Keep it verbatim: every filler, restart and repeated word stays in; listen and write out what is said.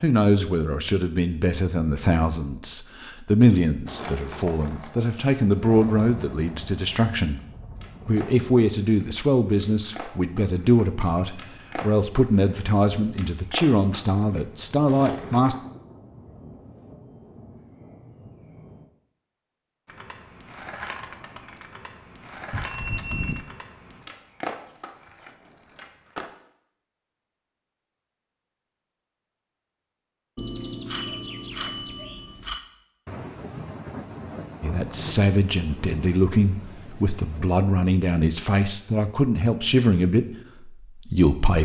Who knows whether I should have been better than the thousands, the millions that have fallen, that have taken the broad road that leads to destruction. If we're to do the swell business, we'd better do it apart, or else put an advertisement into the Cheer-on Star that Starlight must... That savage and deadly looking, with the blood running down his face, that I couldn't help shivering a bit. You'll pay